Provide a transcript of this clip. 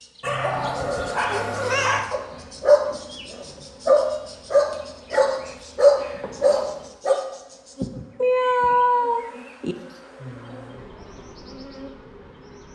(no speech)